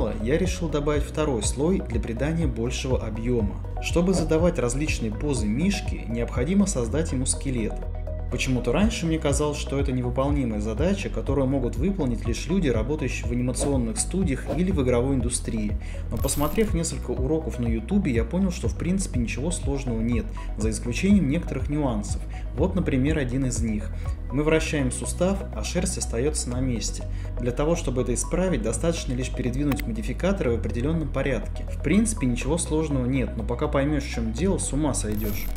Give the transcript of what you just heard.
Я решил добавить второй слой для придания большего объема. Чтобы задавать различные позы мишки, необходимо создать ему скелет. Почему-то раньше мне казалось, что это невыполнимая задача, которую могут выполнить лишь люди, работающие в анимационных студиях или в игровой индустрии. Но посмотрев несколько уроков на YouTube, я понял, что в принципе ничего сложного нет, за исключением некоторых нюансов. Вот, например, один из них. Мы вращаем сустав, а шерсть остается на месте. Для того, чтобы это исправить, достаточно лишь передвинуть модификаторы в определенном порядке. В принципе, ничего сложного нет, но пока поймешь, в чем дело, с ума сойдешь.